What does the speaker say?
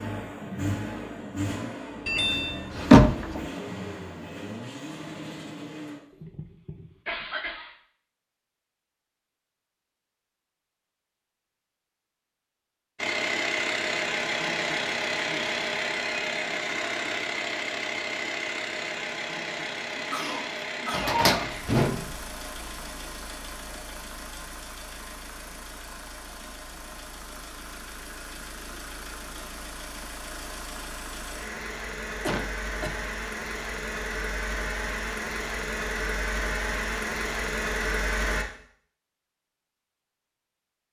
(no speech)